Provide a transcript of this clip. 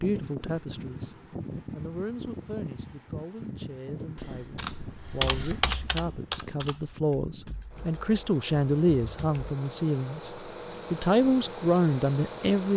beautiful tapestries, and the rooms were furnished with golden chairs and tables, while rich carpets covered the floors, and crystal chandeliers hung from the ceilings. The tables groaned under every